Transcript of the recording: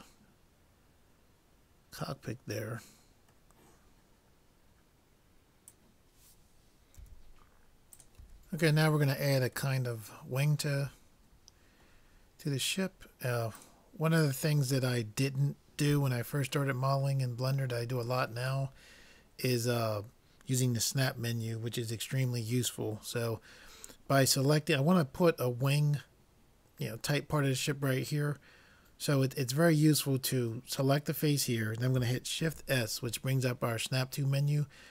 cockpit there. Okay, now we're going to add a kind of wing to the ship. One of the things that I didn't do when I first started modeling in Blender that I do a lot now is using the snap menu, which is extremely useful. So by selecting, I want to put a wing, type part of the ship right here. So it's very useful to select the face here. Then I'm going to hit Shift S, which brings up our Snap To menu.